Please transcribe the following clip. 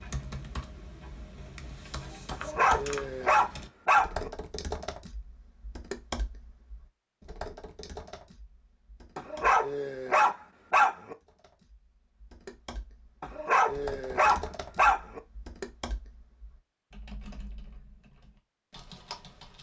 (no speech)